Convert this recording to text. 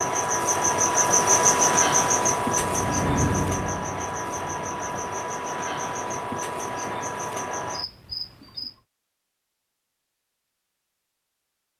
(no speech)